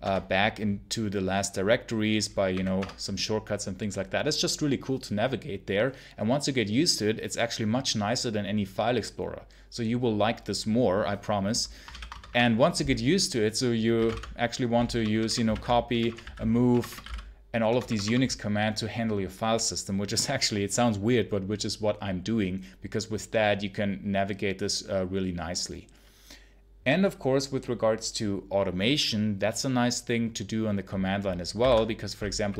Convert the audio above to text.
back into the last directories by, you know, some shortcuts and things like that. It's just really cool to navigate there. And once you get used to it, it's actually much nicer than any file explorer. So you will like this more, I promise. And once you get used to it, so you actually want to use, you know, copy, move, and all of these Unix commands to handle your file system, which is actually, it sounds weird, but which is what I'm doing, because with that you can navigate this really nicely. And of course, with regards to automation, that's a nice thing to do on the command line as well, because for example,